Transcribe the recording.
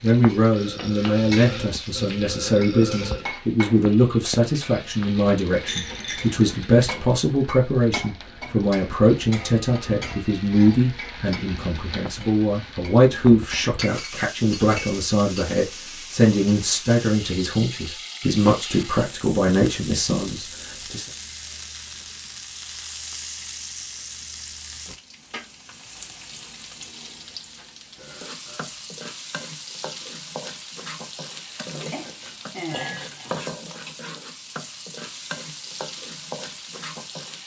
When we rose and the mayor left us for some necessary business, it was with a look of satisfaction in my direction, which was the best possible preparation for my approaching tete-a-tete with his moody and incomprehensible wife. A white hoof shot out, catching the black on the side of the head, sending him staggering to his haunches. He's much too practical by nature, Miss Sanders.